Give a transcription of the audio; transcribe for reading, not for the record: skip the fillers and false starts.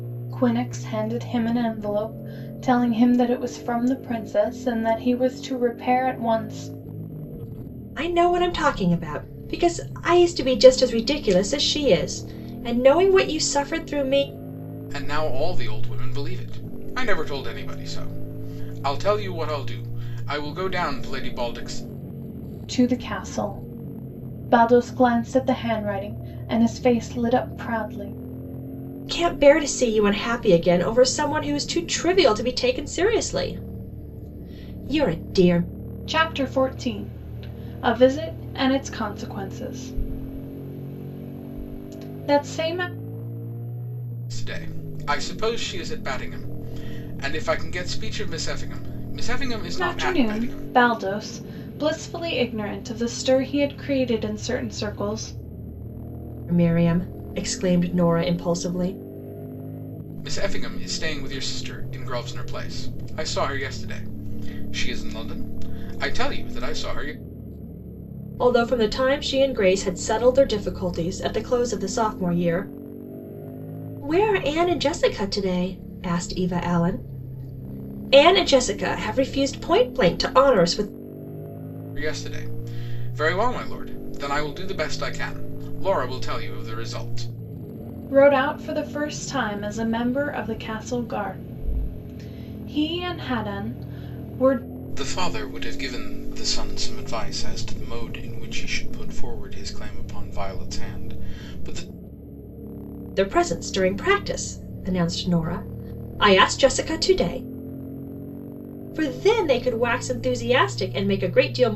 Quinnox handed him an envelope, telling him that it was from the princess and that he was to repair at once. I know what I'm talking about, because I used to be just as ridiculous as she is, and knowing what you suffered through me... And now all the old women believe it. I never told anybody so. I'll tell you what I'll do. I will go down to Lady Baldock's... to the castle. Baldos glanced at the handwriting, and his face lit up proudly. Can't bear to see you unhappy again over someone who is too trivial to be taken seriously. You're a dear. Chapter 14. A Visit and Its Consequences. That same day, I suppose she is at Battingham, and if I can get speech of Miss Effingham. Miss Effingham is not at Battingham. Baldos, blissfully ignorant of the stir he had created in certain circles. Miriam, exclaimed Nora impulsively. Miss Effingham is staying with your sister in Grosvenor Place. I saw her yesterday. She is in London. I tell you that I saw her. Although from the time she and Grace had settled their difficulties at the close of the sophomore year. Where are Anne and Jessica today? Asked Eva Allen. Anne and Jessica have refused point-blank to honor us with... Yesterday. Very well, my lord. Then I will do the best I can. Laura will tell you of the result. Rode out for the first time as a member of the castle guard. He and Haddan were... The father would have given the son some advice as to the mode in which he should put forward his claim upon Violet's hand, but Their presence during practice, announced Nora. I asked Jessica today. For then they could wax enthusiastic and make a great deal